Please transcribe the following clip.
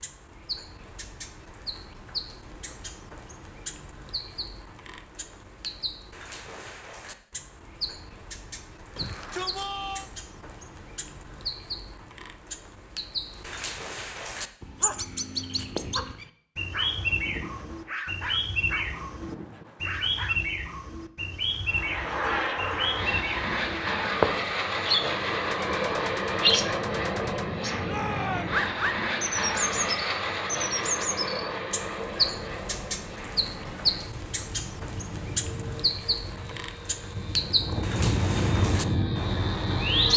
(no speech)